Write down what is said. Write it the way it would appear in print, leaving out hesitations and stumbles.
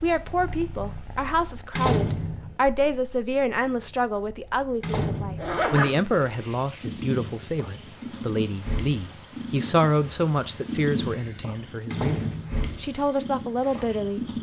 We are poor people. Our house is crowded. Our days a severe and endless struggle with the ugly things of life. When the emperor had lost his beautiful favorite, the Lady Li, he sorrowed so much that fears were entertained for his reason. She told herself a little bitterly